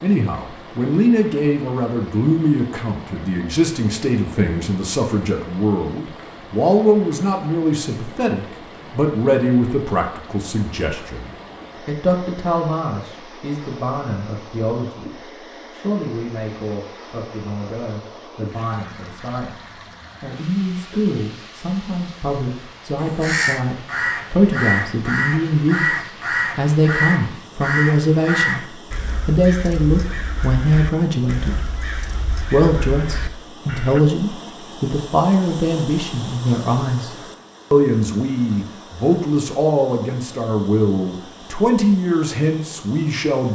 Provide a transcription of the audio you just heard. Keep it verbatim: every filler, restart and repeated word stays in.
Anyhow, when Lena gave a rather gloomy account of the existing state of things in the suffragette world, Waldo was not merely sympathetic, but ready with a practical suggestion. If Doctor Talmage is the Barnum of theology, surely we may call Doctor Nordau the Barnum of science. Our Indian schools sometimes publish side by side photographs of the Indian youths as they come from the reservation, and as they look when they are graduated, well dressed, intelligent, with the fire of ambition in their eyes. Millions we, voteless all against our will, twenty years hence we shall